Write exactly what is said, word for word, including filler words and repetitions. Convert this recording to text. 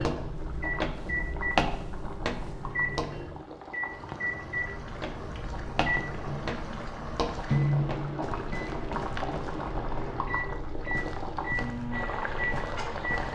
(no speech)